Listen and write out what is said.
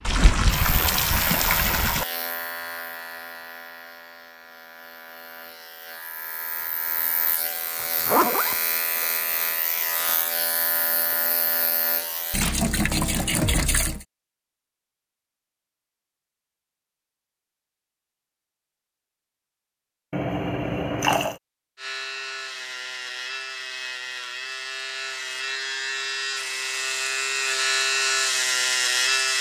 (no speech)